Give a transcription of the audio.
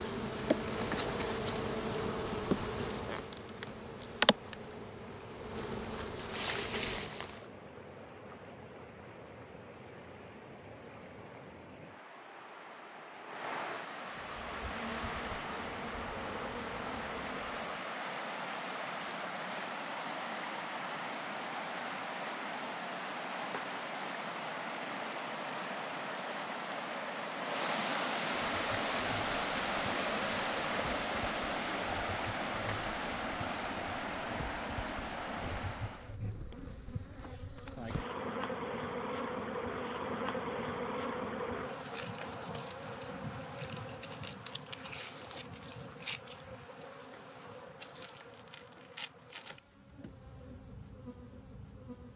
(no speech)